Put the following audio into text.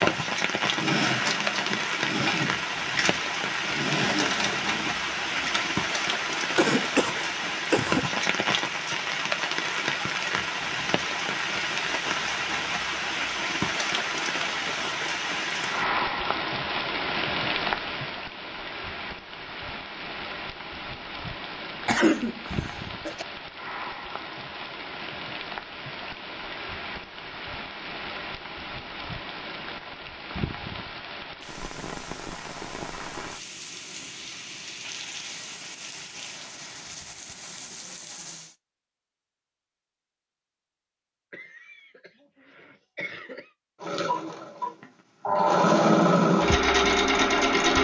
(no speech)